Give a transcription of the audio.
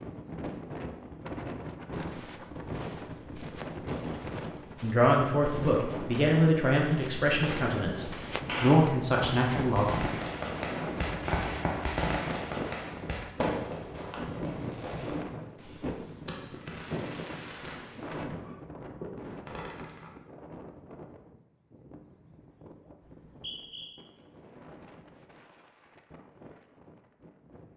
Drawing forth the book, he began with a triumphant expression of countenance. Nor can such natural love